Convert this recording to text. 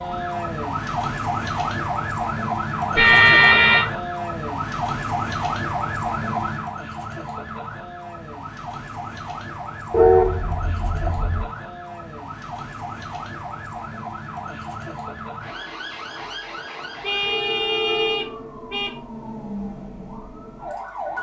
(no speech)